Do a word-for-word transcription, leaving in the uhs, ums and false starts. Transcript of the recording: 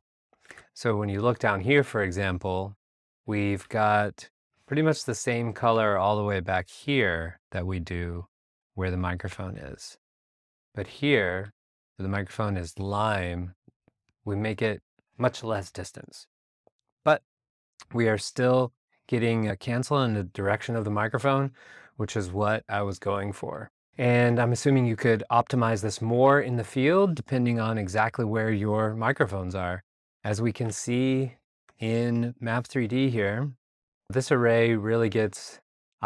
So when you look down here, for example, we've got pretty much the same color all the way back here that we do where the microphone is. But here, where the microphone is lime, we make it much less distance. But we are still getting a cancel in the direction of the microphone, which is what I was going for. And I'm assuming you could optimize this more in the field depending on exactly where your microphones are. As we can see in Map three D here, this array really gets